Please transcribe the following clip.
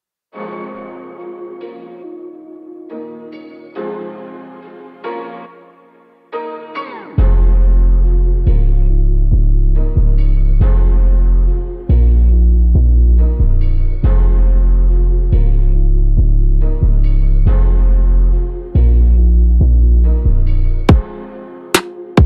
(no speech)